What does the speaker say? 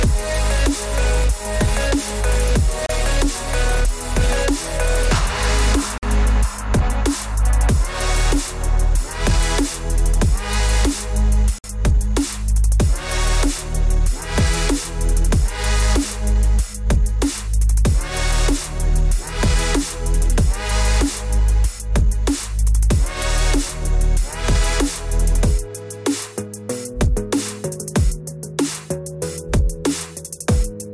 (no speech)